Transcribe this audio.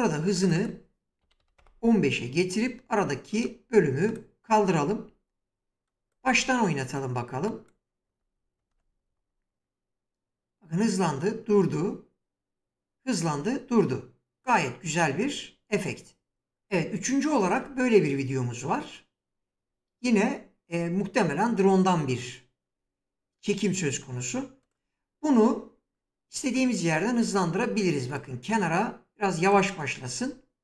Burada hızını 15'e getirip aradaki bölümü kaldıralım. Baştan oynatalım bakalım. Bakın hızlandı, durdu. Hızlandı, durdu. Gayet güzel bir efekt. Evet, üçüncü olarak böyle bir videomuz var. Yine muhtemelen drone'dan bir çekim söz konusu. Bunu istediğimiz yerden hızlandırabiliriz. Bakın kenara biraz yavaş başlasın.